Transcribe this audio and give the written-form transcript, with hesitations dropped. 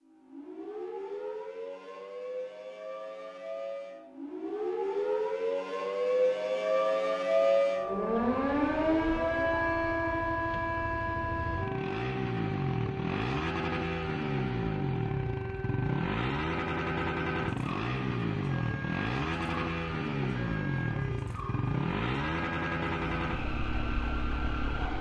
(no speech)